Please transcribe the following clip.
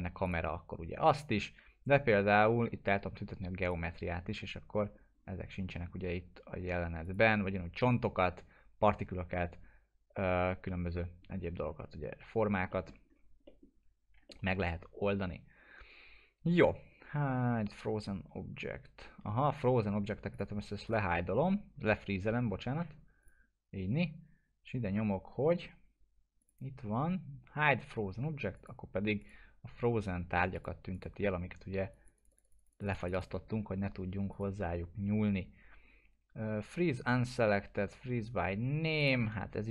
a kamera, akkor ugye azt is, de például itt el tudom tüntetni a geometriát is, és akkor ezek sincsenek ugye itt a jelenetben, vagy ugyanúgy csontokat, partikulakat, különböző egyéb dolgokat, ugye formákat meg lehet oldani. Jó, hide frozen object. Aha, frozen object-eket ezt lehide-olom, lefreezelem, bocsánat. Így, és ide nyomok, hogy itt van hide frozen object, akkor pedig a frozen tárgyakat tünteti el, amiket ugye lefagyasztottunk, hogy ne tudjunk hozzájuk nyúlni. Freeze unselected, freeze by name, hát ez